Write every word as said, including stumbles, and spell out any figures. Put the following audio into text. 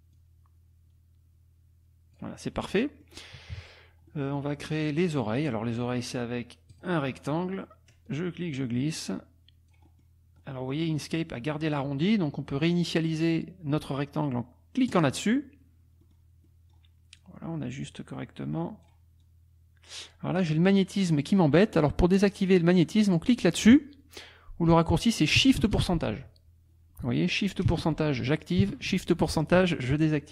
Voilà, c'est parfait. Euh, on va créer les oreilles. Alors les oreilles, c'est avec un rectangle. Je clique, je glisse. Alors vous voyez, Inkscape a gardé l'arrondi, donc on peut réinitialiser notre rectangle en cliquant là-dessus. Voilà, on ajuste correctement. Alors là, j'ai le magnétisme qui m'embête. Alors pour désactiver le magnétisme, on clique là-dessus, où le raccourci c'est Shift pourcentage. Vous voyez, Shift pourcentage, j'active, Shift pourcentage, je désactive.